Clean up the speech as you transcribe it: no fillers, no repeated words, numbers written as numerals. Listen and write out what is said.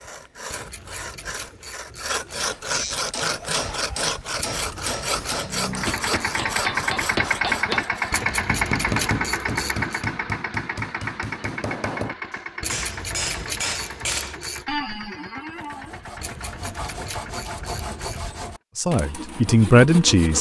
Side, eating bread and cheese.